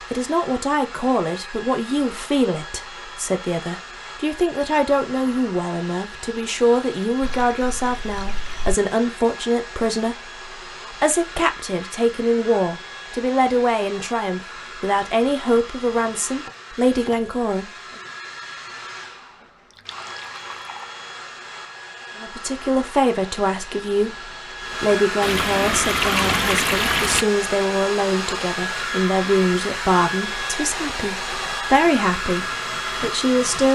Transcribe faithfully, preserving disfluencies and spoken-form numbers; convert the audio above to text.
"It is not what I call it, but what you feel it," said the other. "Do you think that I don't know you well enough to be sure that you regard yourself now as an unfortunate prisoner? As a captive taken in war, to be led away in triumph, without any hope of a ransom, Lady Glencora? A particular favour to ask of you," Lady Glencora said to her husband as soon as they were alone together in their rooms at Baden. She was happy, very happy, but she was still